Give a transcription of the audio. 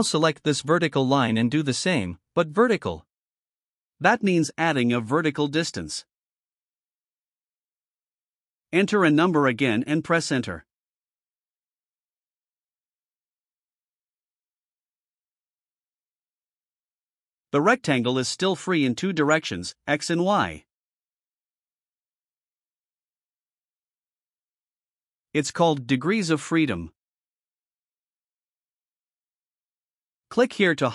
select this vertical line and do the same, but vertical. That means adding a vertical distance. Enter a number again and press enter. The rectangle is still free in two directions, X and Y. It's called degrees of freedom. Click here to